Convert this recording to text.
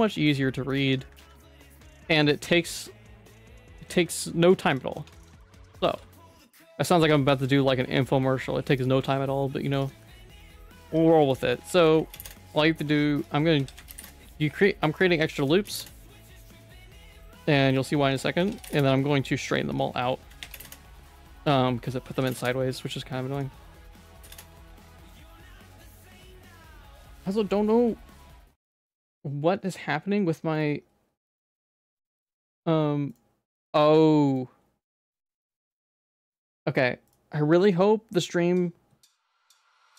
much easier to read, and it takes no time at all. So that sounds like I'm about to do like an infomercial. It takes no time at all, but you know, we'll roll with it. So all you have to do, I'm creating extra loops, and you'll see why in a second. And then I'm going to straighten them all out because I put them in sideways, which is kind of annoying. I also don't know what is happening with my oh, okay, I really hope the stream